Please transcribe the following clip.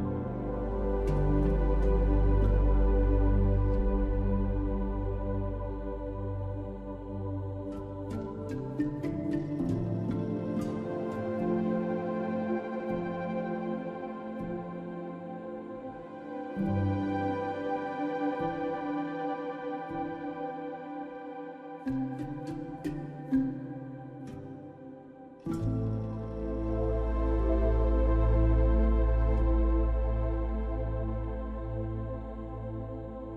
(no speech)